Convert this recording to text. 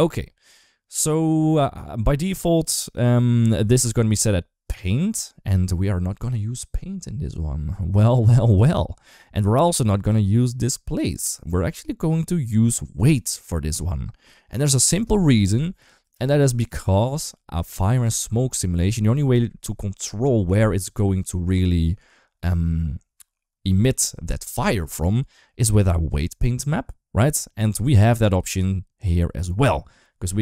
Okay, so by default, this is going to be set at paint, and we are not going to use paint in this one. Well. And we're also not going to use displays. We're actually going to use weights for this one. And there's a simple reason, and that is because a fire and smoke simulation, the only way to control where it's going to really emit that fire from is with our weight paint map, right? And we have that option here as well, because we